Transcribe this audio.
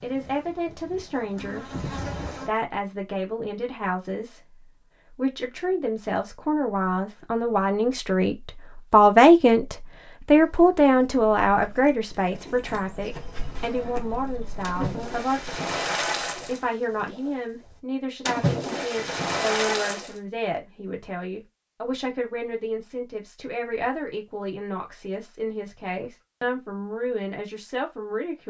It is evident to the stranger that as the gable-ended houses, which obtrude themselves cornerwise on the widening street, fall vacant, they are pulled down to allow of greater space for traffic and a more modern style of architecture. "If I hear not him, neither should I be content though one rose from the dead," he would tell you. I wish I could render the incentives to every other equally innoxious in his case. Some from ruin as yourself from ridicule.